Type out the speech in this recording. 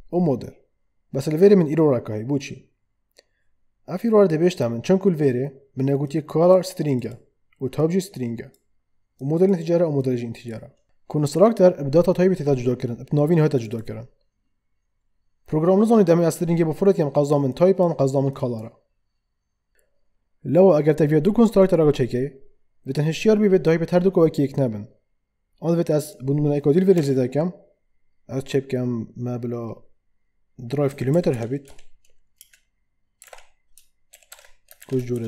او مودر بس الفيري من إيرو راكاي بوشي أفي رو رده بيشتا من چنكو الفيري من نقوتي كولر سترينجا و تابجي سترينجا و موديل انتجارة و موديل انتجارة كونستراكتر ابداتا طيبة تتا جدا كرن ابناوين هاي تجدا كرن بروجرام نظامي دمي استرينجا بفرط يم قصدا من تايبان قصدا من كولر لو اگر تفيا دو كونستراكتر راكو چيكي بتن هشيار بي بيت داي بتر دو كوكي يك نبن آن بيت از بندون ايكاديل فيري زيدا كم از چيب كم ما بلا درايف كيلومتر هبيت كوش جورة